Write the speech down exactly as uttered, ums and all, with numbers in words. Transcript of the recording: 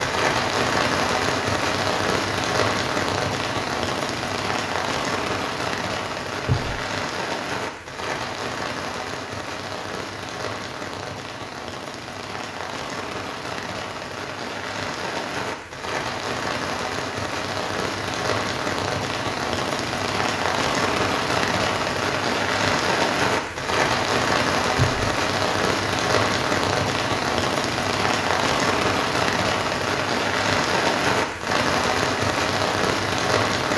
(no speech)